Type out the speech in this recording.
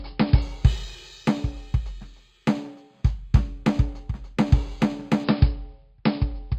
(no speech)